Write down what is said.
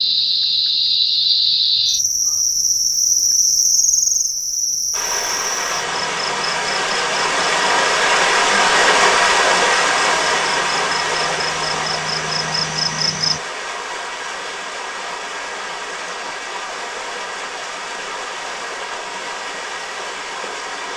(no speech)